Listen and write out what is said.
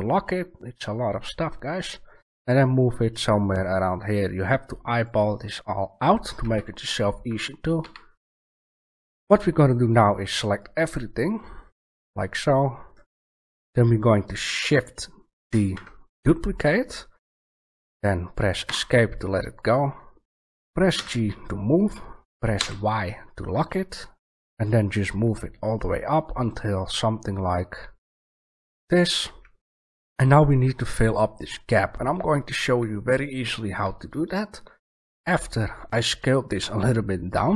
lock it. It's a lot of stuff, guys. And then move it somewhere around here. You have to eyeball this all out to make it yourself easy too. What we're going to do now is select everything like so. Then we're going to shift the duplicate. Then press escape to let it go. Press G to move. Press Y to lock it. And then just move it all the way up until something like this. And now we need to fill up this gap. And I'm going to show you very easily how to do that. After I scaled this a little bit down,